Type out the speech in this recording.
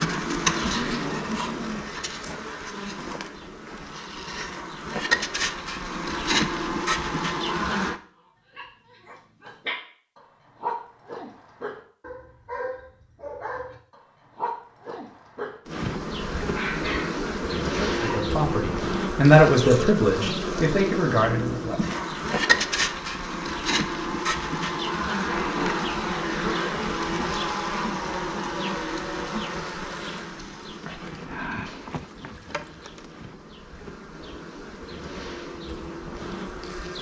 Property, and that it was their privilege if they could regard it as wealth.